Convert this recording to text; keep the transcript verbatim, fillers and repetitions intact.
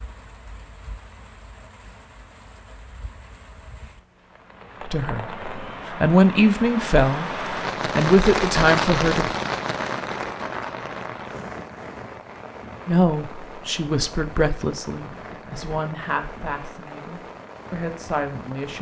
to her. And when evening fell, and with it the time for her to... No, she whispered breathlessly, as one half fascinated, her head silently as she